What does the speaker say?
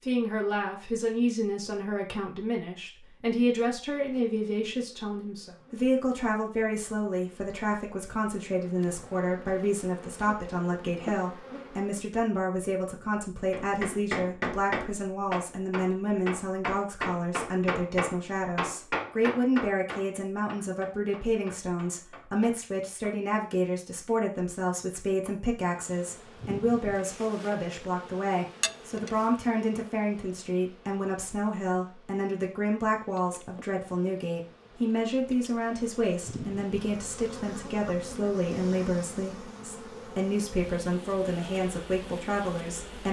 Seeing her laugh, his uneasiness on her account diminished, and he addressed her in a vivacious tone himself. The vehicle traveled very slowly, for the traffic was concentrated in this quarter by reason of the stoppage on Ludgate Hill, and Mr. Dunbar was able to contemplate at his leisure the black prison walls and the men and women selling dogs' collars under their dismal shadows. Great wooden barricades and mountains of uprooted paving stones, amidst which sturdy navigators disported themselves with spades and pickaxes, and wheelbarrows full of rubbish blocked the way. So the brougham turned into Farrington Street and went up Snow Hill and under the grim black walls of dreadful Newgate. He measured these around his waist and then began to stitch them together slowly and laboriously. And newspapers unfurled in the hands of wakeful travelers, and